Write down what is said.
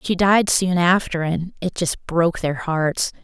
She died soon after, and it just broke their hearts.